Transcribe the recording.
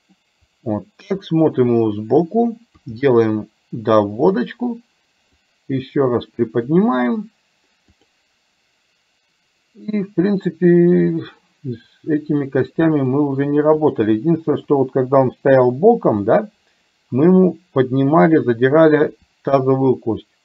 Вот. Так, смотрим его сбоку, делаем доводочку, еще раз приподнимаем. И в принципе с этими костями мы уже не работали. Единственное, что вот когда он стоял боком, да, мы ему поднимали, задирали тазовую кость.